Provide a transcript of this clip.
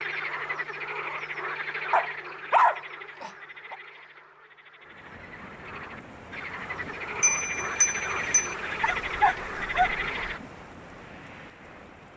(no speech)